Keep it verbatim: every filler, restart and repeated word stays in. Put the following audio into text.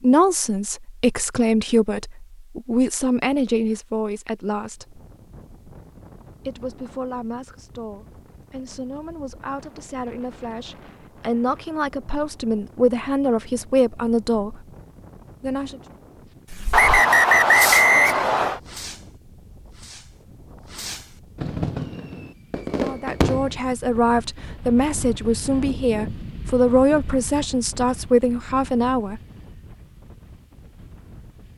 "Nonsense!" exclaimed Hubert, with some energy in his voice at last. It was before La Masque's door, and Sir Norman was out of the saddle in a flash, and knocking like a postman with the handle of his whip on the door. "Then I should..." Now that George has arrived, the message will soon be here, for the royal procession starts within half an hour.